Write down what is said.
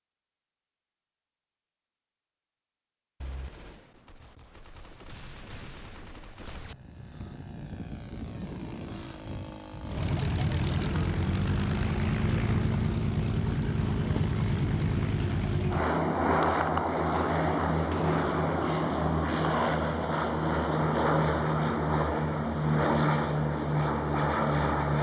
(no speech)